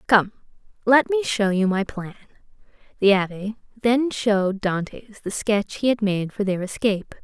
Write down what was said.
Come, let me show you my plan." The Abbé then showed Dantès the sketch he had made for their escape.